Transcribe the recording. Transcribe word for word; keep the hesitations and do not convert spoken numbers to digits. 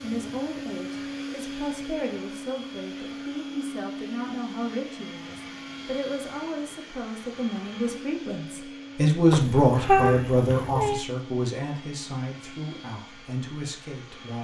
In his old age, his prosperity was so great that he himself did not know how rich he was, but it was always supposed that the money was Friedland's. It was brought by a brother officer who was at his side throughout and who escaped while